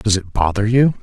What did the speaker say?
Does it bother you?